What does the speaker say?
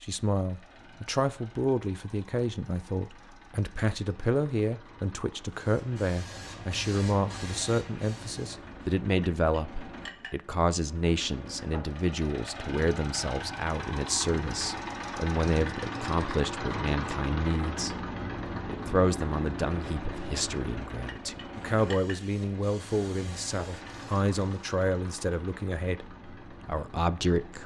She smiled, a trifle broadly for the occasion, I thought, and patted a pillow here and twitched a curtain there, as she remarked with a certain emphasis that it may develop. It causes nations and individuals to wear themselves out in its service, and when they have accomplished what mankind needs, it throws them on the dung heap of history and gratitude. The cowboy was leaning well forward in his saddle, eyes on the trail instead of looking ahead. Our obdurate